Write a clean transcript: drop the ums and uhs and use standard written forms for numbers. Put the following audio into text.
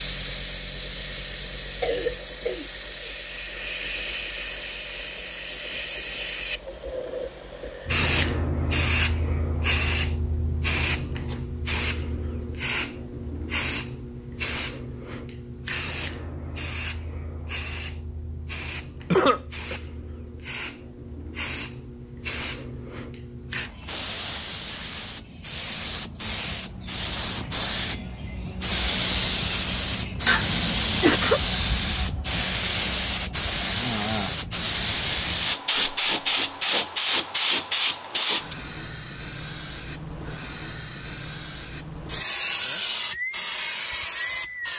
(no speech)